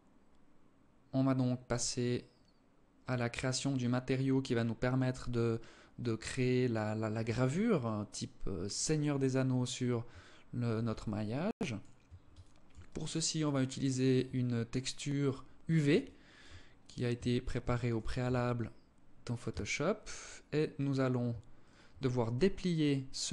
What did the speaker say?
On va donc passer à la création du matériau qui va nous permettre de créer la gravure type Seigneur des Anneaux sur notre maillage. Pour ceci, on va utiliser une texture UV qui a été préparée au préalable dans Photoshop et nous allons devoir déplier ce